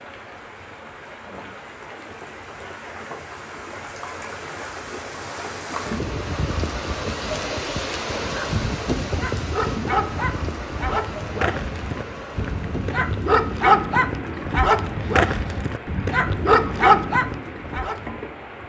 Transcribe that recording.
(no speech)